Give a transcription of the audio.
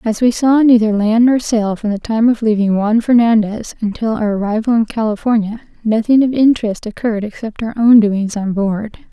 as we saw neither land nor sail from the time of leaving Juan Fernandez until our arrival in California. Nothing of interest occurred except our own doings on board.